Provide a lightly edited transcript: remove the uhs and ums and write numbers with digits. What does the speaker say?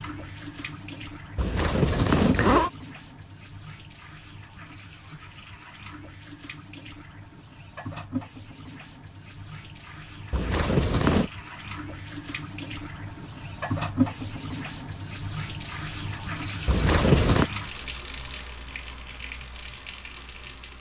(no speech)